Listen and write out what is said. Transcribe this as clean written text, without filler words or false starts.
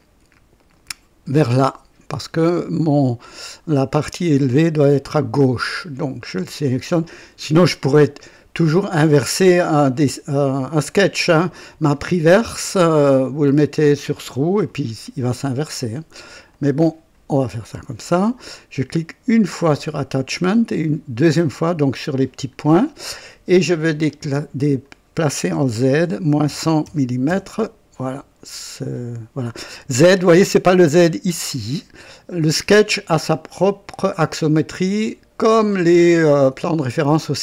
vers là, parce que la partie élevée doit être à gauche. Donc je le sélectionne, sinon je pourrais toujours inverser un sketch, hein. Ma priverse, vous le mettez sur ce roue et puis il va s'inverser, hein. Mais bon, on va faire ça comme ça. Je clique une fois sur Attachment et une deuxième fois donc sur les petits points. Et je vais déplacer en Z, moins 100 mm. Voilà. Voilà. Z, vous voyez, c'est pas le Z ici. Le sketch a sa propre axométrie, comme les plans de référence aussi.